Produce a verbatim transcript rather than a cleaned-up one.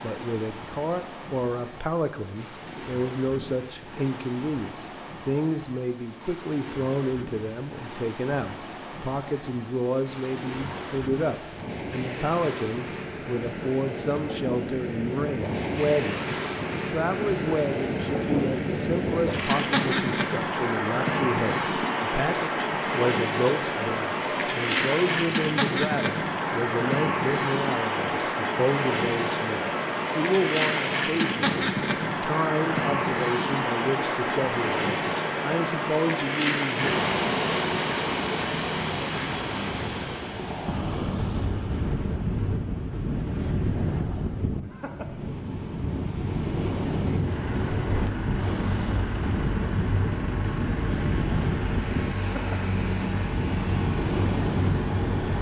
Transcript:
but with a cart or a palanquin there is no such inconvenience. Things may be quickly thrown into them or taken out, pockets and drawers may be fitted up, and the palanquin would afford some shelter in rain. Wagon. A traveler's wagon should be of the simplest possible construction and not too heavy. The package was a goat's bladder. Enclosed within the bladder was a note written in Arabic and folded very small. He will want occasionally time observation by which to set his wagon. I am supposed he uses his